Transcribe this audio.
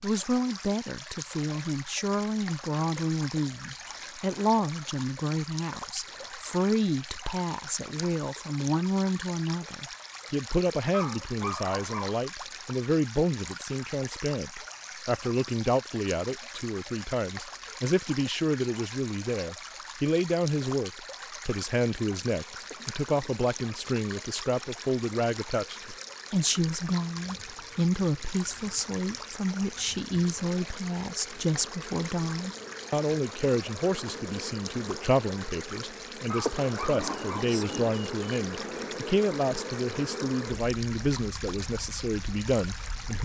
It was really better to feel him surely and broadly within, at large in the great house, free to pass at will from one room to another. He had put up a hand between his eyes and the light, and the very bones of it seemed transparent. After looking doubtfully at it 2 or 3 times, as if to be sure that it was really there, he laid down his work, put his hand to his neck, and took off a blackened string with a scrap of folded rag attached to it. And she was gone, into a peaceful sleep from which she easily passed just before dawn. Not only carriage and horses could be seen to, but travelling papers, and as time pressed, for the day was drawing to an end, it came at last to their hastily dividing the business that was necessary to be done, and